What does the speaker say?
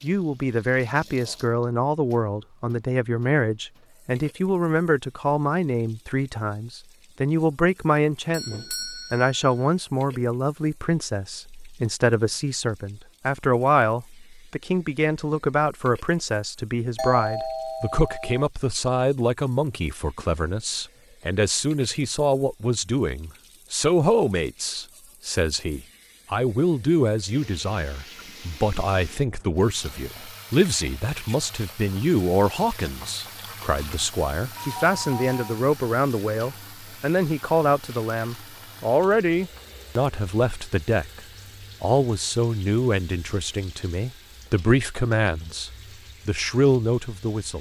You will be the very happiest girl in all the world on the day of your marriage, and if you will remember to call my name 3 times, then you will break my enchantment, and I shall once more be a lovely princess instead of a sea serpent." After a while, the king began to look about for a princess to be his bride. The cook came up the side like a monkey for cleverness, and as soon as he saw what was doing, "So ho, mates," says he, "I will do as you desire, but I think the worse of you." "Livesey, that must have been you or Hawkins," cried the squire. He fastened the end of the rope around the whale, and then he called out to the lamb, "All ready." Not have left the deck. All was so new and interesting to me. The brief commands, the shrill note of the whistle,